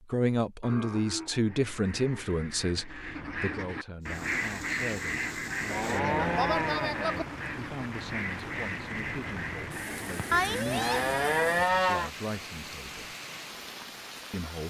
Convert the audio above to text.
Growing up under these two different influences, the girl turned out half-serving. He found the summons once in a pigeonhole, writing table. Pigeonhole